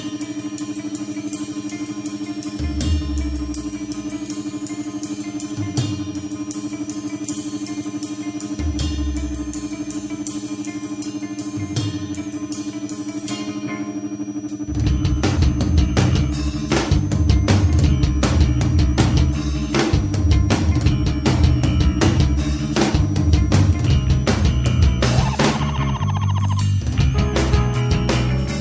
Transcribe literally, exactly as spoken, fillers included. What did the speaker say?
(no speech)